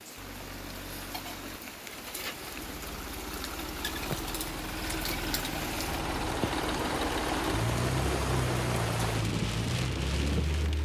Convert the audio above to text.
(no speech)